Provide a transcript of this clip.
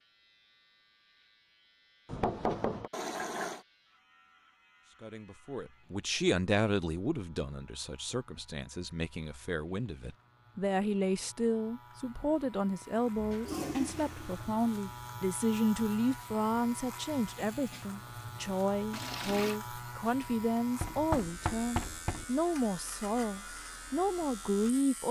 Scudding before it, which she undoubtedly would have done under such circumstances, making a fair wind of it. There he lay still, supported on his elbows, and slept profoundly. The decision to leave France had changed everything. Joy, hope, confidence all returned. No more sorrow, no more grief